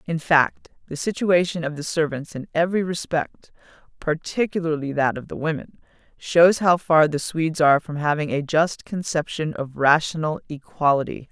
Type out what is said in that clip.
In fact, the situation of the servants in every respect, particularly that of the women, shows how far the Swedes are from having a just conception of rational equality.